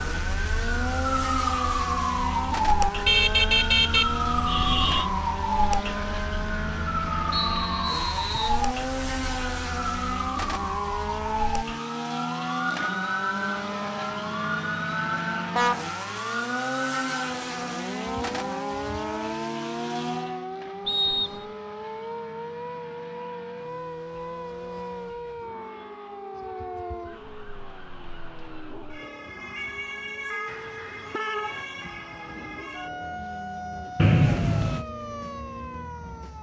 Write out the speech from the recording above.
(no speech)